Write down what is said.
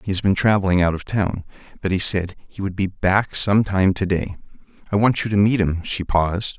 He's been traveling out of town, but he said he would be back sometime today. I want you to meet him." She paused.